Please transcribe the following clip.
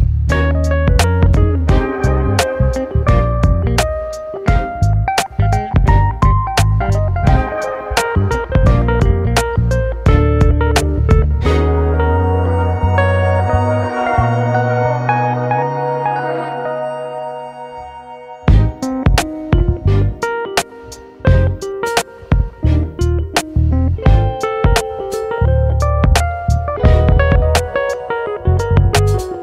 (no speech)